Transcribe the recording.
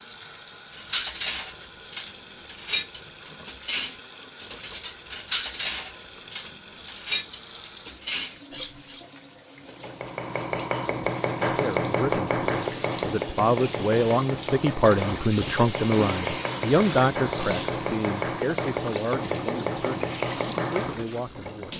As it plowed its way along the sticky parting between the trunk and the rind. The young doctor cracked, being scarcely so large as one of the first, frequently walked in the woods.